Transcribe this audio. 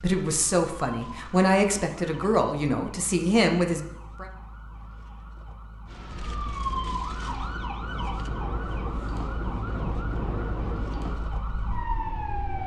But it was so funny when I expected a girl, you know, to see him with his...